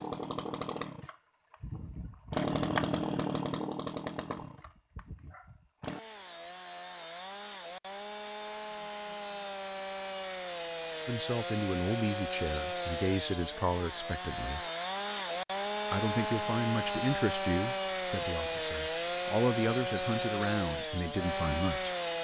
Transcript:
Himself into an old easy chair and gazed at his caller expectantly. "I don't think you'll find much to interest you," said the officer. "All of the others have hunted around, and they didn't find much.